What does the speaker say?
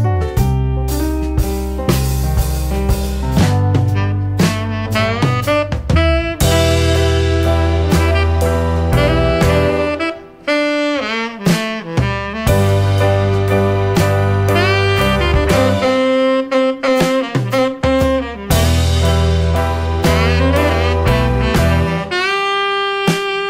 (no speech)